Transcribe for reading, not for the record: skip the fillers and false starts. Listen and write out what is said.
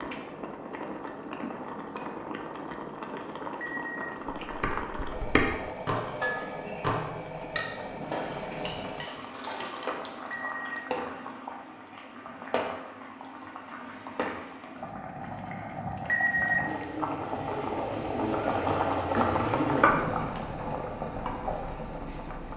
(no speech)